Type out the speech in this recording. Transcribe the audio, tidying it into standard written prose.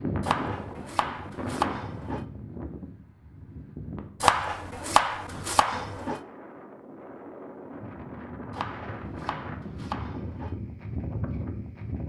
(no speech)